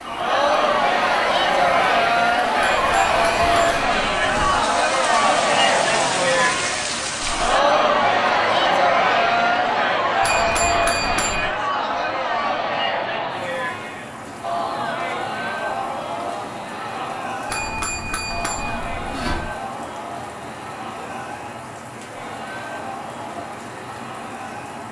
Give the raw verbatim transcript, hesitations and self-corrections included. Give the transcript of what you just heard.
(no speech)